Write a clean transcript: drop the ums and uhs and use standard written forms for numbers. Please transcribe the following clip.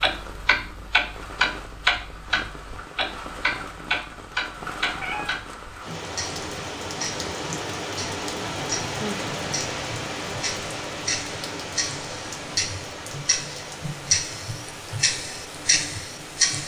(no speech)